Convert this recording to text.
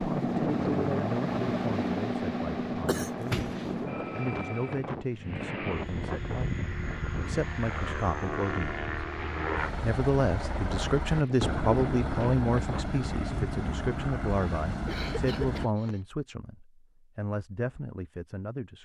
And there was no vegetation to support insect life, except microscopic organisms. Nevertheless, the description of this probably polymorphic species fits a description of larvae said to have fallen in Switzerland, and less definitely fits another description